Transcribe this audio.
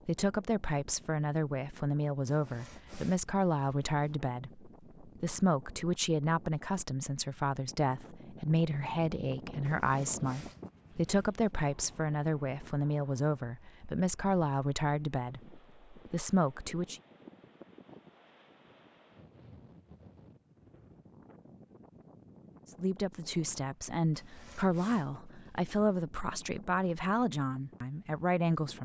They took up their pipes for another whiff when the meal was over, but Miss Carlyle retired to bed. The smoke, to which she had not been accustomed since her father's death, had made her head ache and her eyes smart. They took up their pipes for another whiff when the meal was over, but Miss Carlyle retired to bed. The smoke, to which leaped up the 2 steps, and, Carlyle, I fell over the prostrate body of Hallijohn, at right angles from